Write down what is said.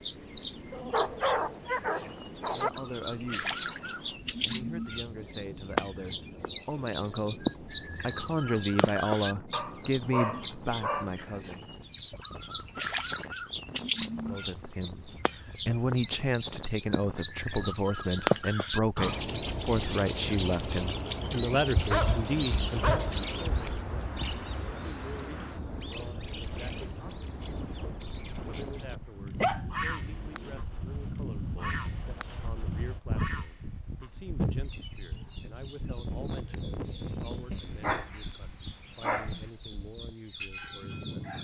Elder of youth. And he heard the younger say to the elder, "O my uncle, I conjure thee by Allah, give me back my cousin." Loatheth him. And when he chanced to take an oath of triple divorcement, and broke it, forthright she left him. In the latter case, indeed.